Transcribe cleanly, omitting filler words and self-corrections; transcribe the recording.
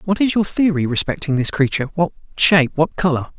What is your theory respecting this creature? What shape? What colour?